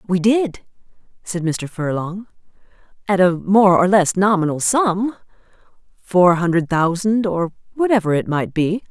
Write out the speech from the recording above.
"We did," said Mr. Furlong, "at a more or less nominal sum, 400,000 or whatever it might be."